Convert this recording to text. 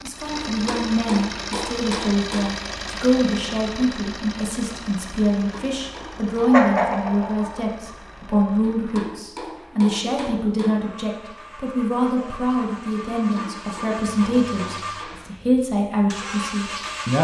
Despite the young men who stay there to go with the shy people and assist in spearing fish or drawing them from the river's depths upon rude hooks, and the shy people did not object, but were rather proud of the attendance of representatives of the hillside aristocracy.